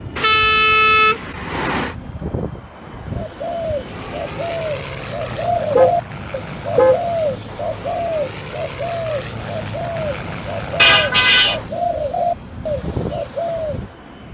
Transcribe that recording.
(no speech)